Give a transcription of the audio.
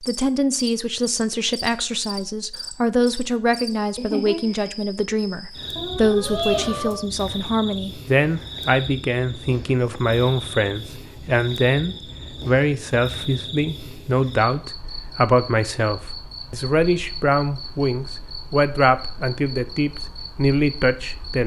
The tendencies which the censorship exercises are those which are recognized by the waking judgment of the dreamer, those with which he feels himself in harmony. Then I began thinking of my own friends, and then, very selfishly, no doubt, about myself. His reddish-brown wings were dropped until the tips nearly touched the